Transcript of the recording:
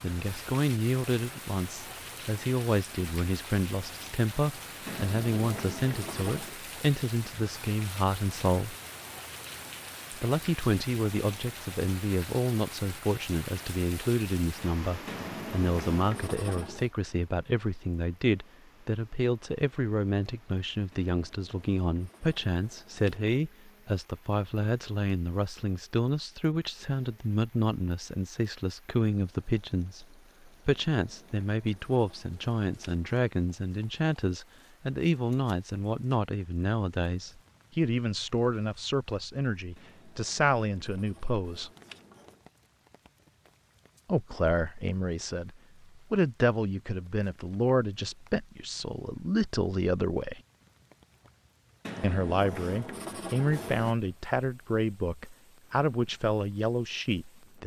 Then Gascoigne yielded at once, as he always did when his friend lost his temper, and having once assented to it, entered into the scheme heart and soul. The lucky 20 were the objects of envy of all not so fortunate as to be included in this number, and there was a marked air of secrecy about everything they did that appealed to every romantic notion of the youngsters looking on. "Perchance," said he, as the 5 lads lay in the rustling stillness through which sounded the monotonous and ceaseless cooing of the pigeons, "perchance there may be dwarfs and giants and dragons and enchanters and evil knights and what not even nowadays." He had even stored enough surplus energy to sally into a new pose. "Oh, Claire," Amory said, "what a devil you could have been if the Lord had just bent your soul a little the other way." In her library, Amory found a tattered gray book, out of which fell a yellow sheet